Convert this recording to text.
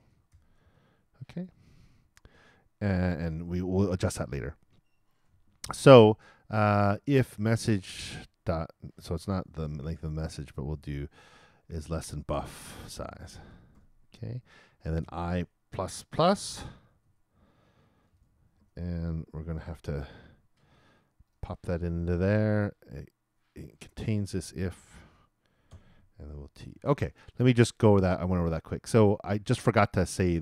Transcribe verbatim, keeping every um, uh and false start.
Okay. And, and we will adjust that later. So uh, if message dot, so it's not the length of the message, but we'll do is less than buff size. Okay. And then I plus plus. And we're going to have to pop that into there. It, it contains this if. And then we'll T. Okay, let me just go over that. I went over that quick. So I just forgot to say